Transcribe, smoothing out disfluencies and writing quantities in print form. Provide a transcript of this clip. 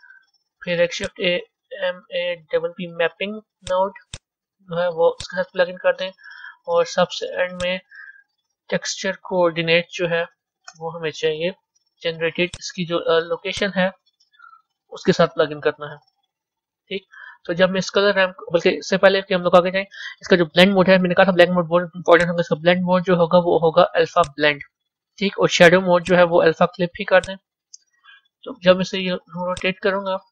फिर redshift AMAPP mapping node जो है वो उसके साथ प्लग इन कर दें, और सबसे एंड में टेक्सचर कोऑर्डिनेट जो है वो हमें चाहिए जनरेटेड, इसकी जो लोकेशन है उसके साथ प्लग इन करना है। ठीक, तो जब मैं इस कलर रैम, बल्कि इससे पहले कि हम लोग आगे जाएं, इसका जो ब्लेंड मोड है, मैंने कहा था ब्लेंड मोड बहुत इंपॉर्टेंट होगा, इसका ब्लेंड मोड जो होगा वो होगा अल्फा ब्लेंड। ठीक, और शेडो मोड जो है वो अल्फा क्लिप ही कर दें। तो जब इसे ये रोटेट करूंगा